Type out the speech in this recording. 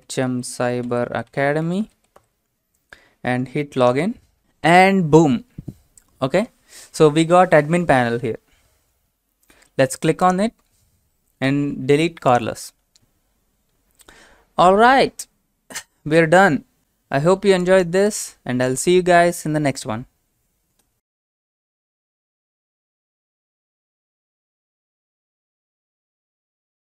HM Cyber Academy and hit login, and boom. Okay, so we got admin panel here. Let's click on it and delete Carlos. All right, we're done. I hope you enjoyed this, and I'll see you guys in the next one.